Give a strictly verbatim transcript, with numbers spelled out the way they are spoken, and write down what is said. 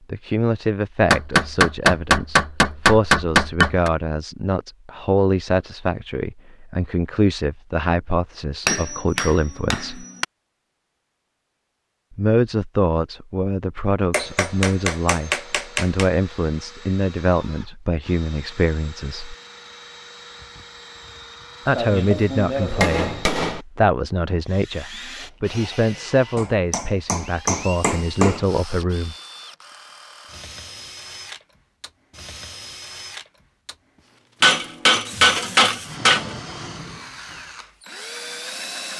The cumulative effect of such evidence forces us to regard as not wholly satisfactory and conclusive the hypothesis of cultural influence. Modes of thought were the products of modes of life and were influenced in their development by human experiences. At home he did not complain. That was not his nature, but he spent several days pacing back and forth in his little upper room.